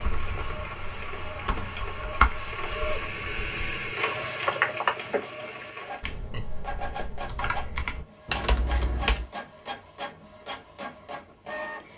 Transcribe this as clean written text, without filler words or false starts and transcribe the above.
(no speech)